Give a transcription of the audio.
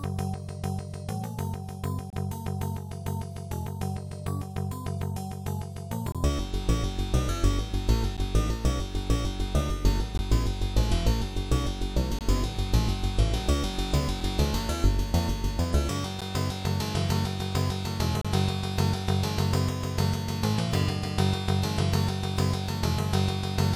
(no speech)